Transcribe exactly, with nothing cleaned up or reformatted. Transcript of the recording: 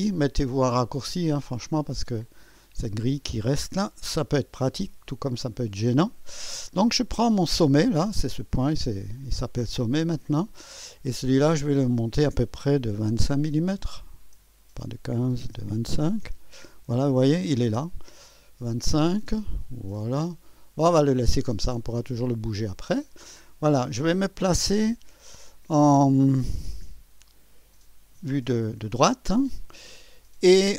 Mettez-vous un raccourci, hein, franchement, parce que cette grille qui reste là, ça peut être pratique, tout comme ça peut être gênant. Donc je prends mon sommet, là, c'est ce point, il s'appelle sommet maintenant. Et celui-là, je vais le monter à peu près de vingt-cinq millimètres. Pas de quinze, de vingt-cinq. Voilà, vous voyez, il est là. vingt-cinq, voilà. Bon, on va le laisser comme ça, on pourra toujours le bouger après. Voilà, je vais me placer en vue de, de droite. Hein. Et